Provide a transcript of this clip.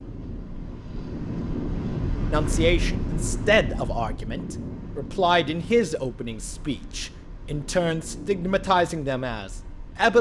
Enunciation instead of argument, replied in his opening speech, in turn stigmatizing them as